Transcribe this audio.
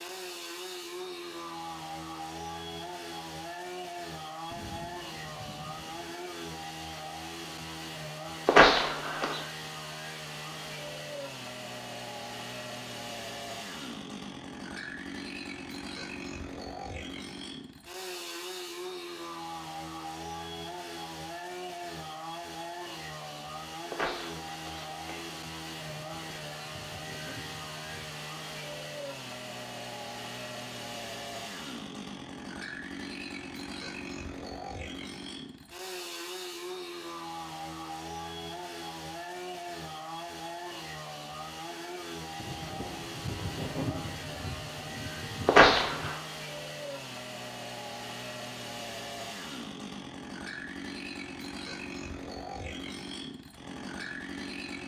(no speech)